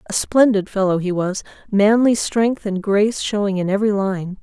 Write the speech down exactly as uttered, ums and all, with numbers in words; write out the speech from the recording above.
A splendid fellow he was, manly strength and grace showing in every line.